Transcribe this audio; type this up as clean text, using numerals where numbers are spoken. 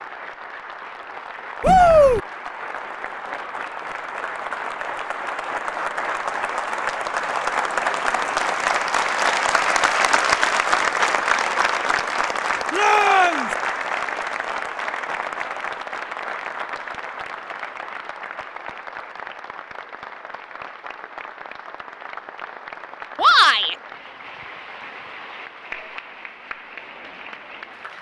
Woo! Why?